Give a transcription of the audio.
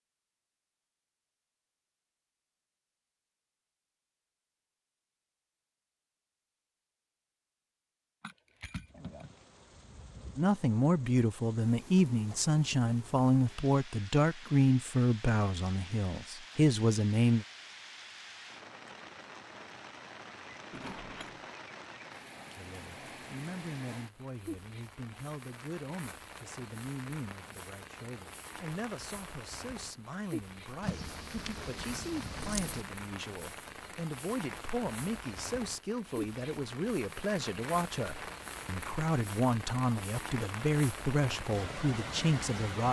Nothing more beautiful than the evening sunshine falling athwart the dark green fir boughs on the hills. His was a name remembering that in boyhood he had been held a good omen to see the new moon over the right shoulder. I never saw her so smiling and bright, but she seemed quieter than usual, and avoided poor Mickey so skillfully that it was really a pleasure to watch her, and crowded wantonly up to the very threshold through the chinks of the rock.